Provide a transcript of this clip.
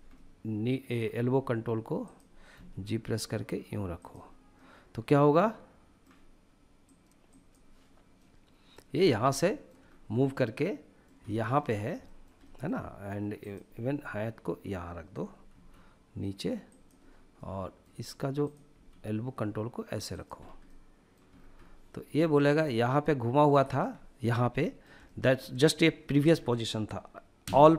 elbow control को जी press करके यूँ रखो तो क्या होगा, ये यहाँ से मूव करके यहाँ पे है ना, एंड इवन हाथ को यहाँ रख दो नीचे और इसका जो एल्बो कंट्रोल को ऐसे रखो तो ये बोलेगा यहाँ पे घुमा हुआ था, यहाँ पे that's just A previous position था, ऑल